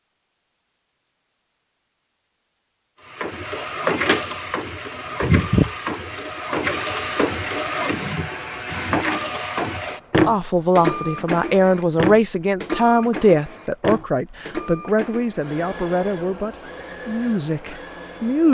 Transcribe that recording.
Awful velocity for my errand was a race against time with death. At Arkwright, the Gregories and the operetta were but music.